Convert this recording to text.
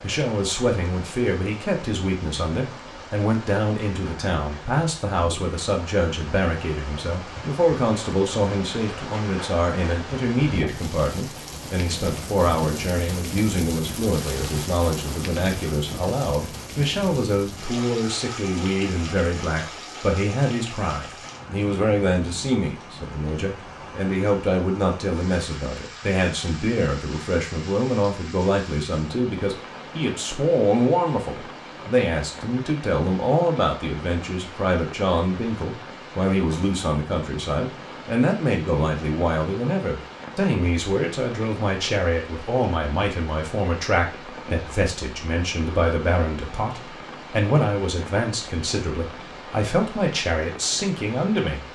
Michel was sweating with fear, but he kept his weakness under and went down into the town, past the house where the sub-judge had barricaded himself. The 4 constables saw him safe to Amritsar in an intermediate compartment, and he spent a 4-hour journey using them as fluently as his knowledge of the vernaculars allowed. Michel was a poor, sickly weed and very black, but he had his pride. "He was very glad to see me," said the major, "and he hoped I would not tell the mess about it." They had some beer at the refreshment room and offered Golightly some too, because he had sworn wonderful. They asked him to tell them all about the adventures of Private John Binkle while he was loose on the countryside, and that made Golightly wilder than ever. Saying these words, I drove my chariot with all my might in my former track, that vestige mentioned by the Baron de Pott, and when I was advanced considerably, I felt my chariot sinking under me.